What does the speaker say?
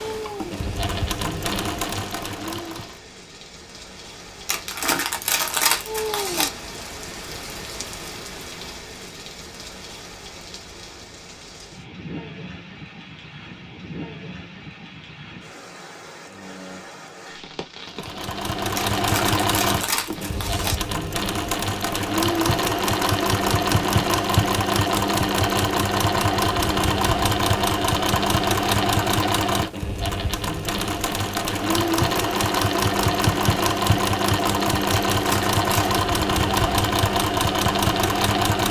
(no speech)